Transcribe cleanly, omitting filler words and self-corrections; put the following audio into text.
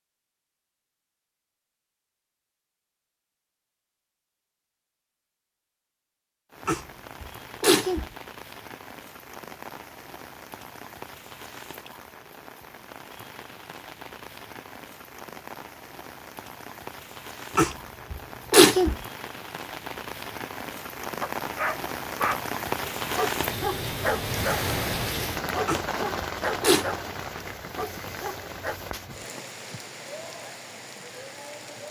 (no speech)